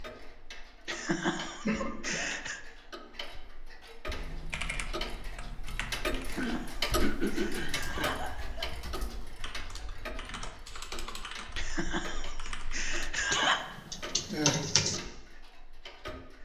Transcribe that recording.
(no speech)